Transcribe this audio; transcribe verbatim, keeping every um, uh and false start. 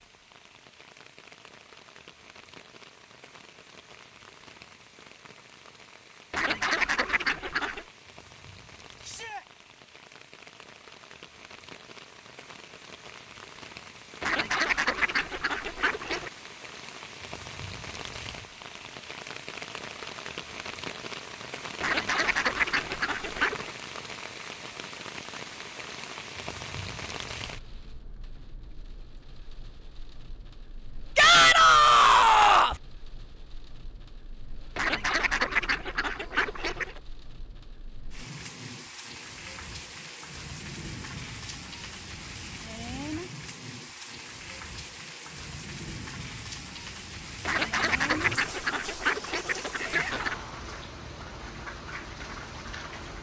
(no speech)